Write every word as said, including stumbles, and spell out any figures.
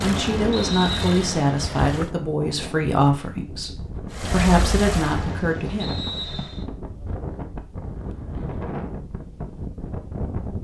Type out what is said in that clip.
Conchita was not fully satisfied with the boy's free offerings. Perhaps it had not occurred to him.